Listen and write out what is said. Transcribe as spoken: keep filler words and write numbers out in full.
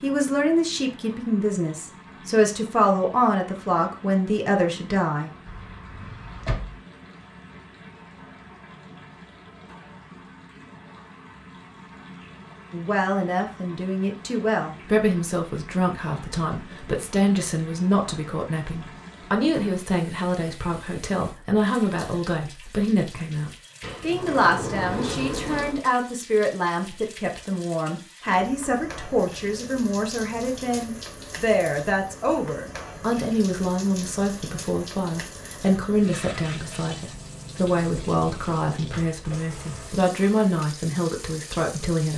He was learning the sheep-keeping business, so as to follow on at the flock when the other should die. Well enough and doing it too well. Drebber himself was drunk half the time, but Stangerson was not to be caught napping. I knew that he was staying at Halliday's private hotel, and I hung about all day, but he never came out. Being the last down, she turned out the spirit lamp that kept them warm. Had he suffered tortures of remorse, or had it been, there, that's over? Aunt Annie was lying on the sofa before the fire, and Clorinda sat down beside her, away with wild cries and prayers for mercy. But I drew my knife and held it to his throat until he had